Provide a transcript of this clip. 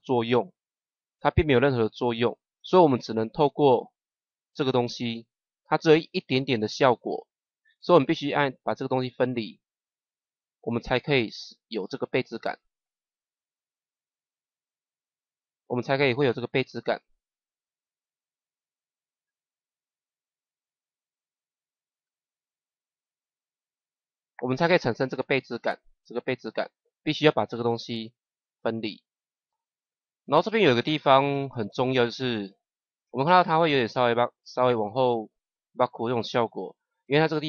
作用，它并没有任何的作用，所以我们只能透过这个东西，它只有一点点的效果，所以我们必须把这个东西分离，我们才可以有这个背质感，会有这个背质感。我们才可以产生这个背质感，必须要把这个东西分离。然后这边有一个地方很重要，就是我们看到它会有点稍微往后挖苦这种效果，因为它这个